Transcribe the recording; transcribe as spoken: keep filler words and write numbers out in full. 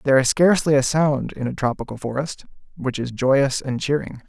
There is scarcely a sound in a tropical forest, which is joyous and cheering.